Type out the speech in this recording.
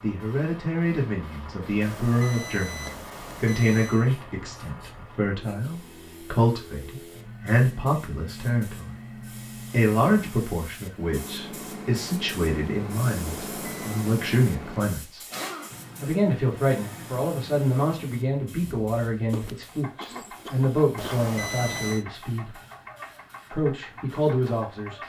The hereditary dominions of the Emperor of Germany contain a great extent of fertile, cultivated, and populous territory, a large proportion of which is situated in mild and luxuriant climates. I began to feel frightened, for all of a sudden the monster began to beat the water again with its flukes, and the boat was going at a faster rate of speed. Approach, he called to his officers,